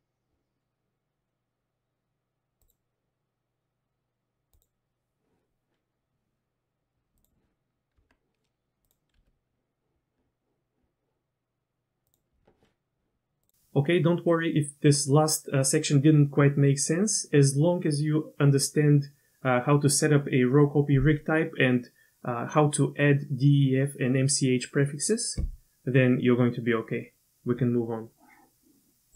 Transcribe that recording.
Okay, don't worry if this last section didn't quite make sense. As long as you understand how to set up a raw copy rig type and how to add DEF and MCH prefixes, then you're going to be okay. We can move on.